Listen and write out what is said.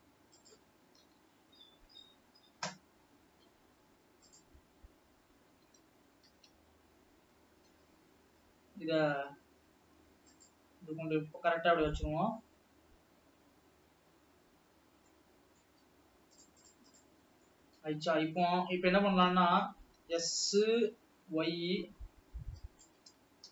இதை இது கொண்டு கரெக்டாக அப்படி வச்சுக்குவோம். ஆயிடுச்சா? இப்போ என்ன பண்ணலாம்னா SY